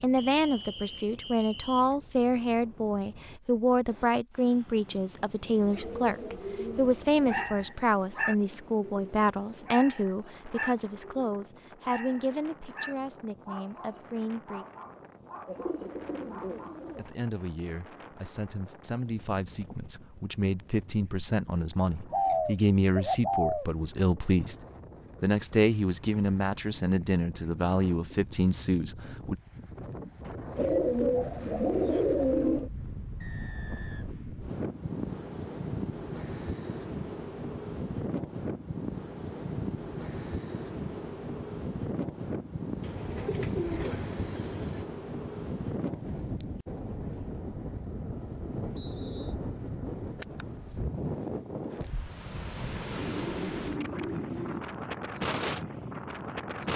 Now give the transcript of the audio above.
In the van of the pursuit ran a tall, fair-haired boy who wore the bright green breeches of a tailor's clerk, who was famous for his prowess in these schoolboy battles, and who, because of his clothes, had been given the picturesque nickname of Green Breek. At the end of a year, I sent him 75 sequins, which made 15% on his money. He gave me a receipt for it, but was ill-pleased. The next day, he was giving a mattress and a dinner to the value of 15 sous, which